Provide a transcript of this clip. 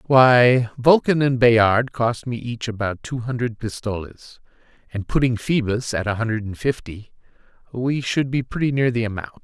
Why, Vulcan and Bayard cost me each about 200 pistoles, and putting Phoebus at 150, we should be pretty near the amount.